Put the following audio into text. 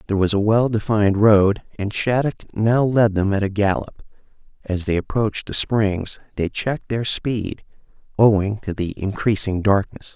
There was a well-defined road, and Shattuck now led them at a gallop. As they approached the springs, they checked their speed, owing to the increasing darkness.